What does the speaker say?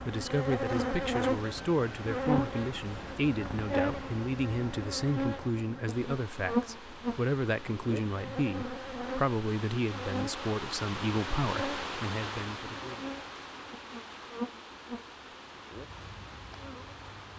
The discovery that his pictures were restored to their former condition aided, no doubt, in leading him to the same conclusion as the other facts, whatever that conclusion might be, probably that he had been the sport of some evil power, and had been for the good.